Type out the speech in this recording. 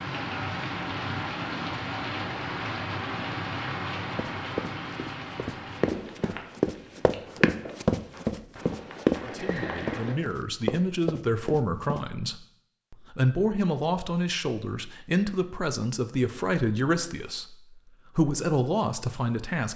Them mirrors the images of their former crimes, and bore him aloft on his shoulders into the presence of the affrighted Eurystheus, who was at a loss to find a task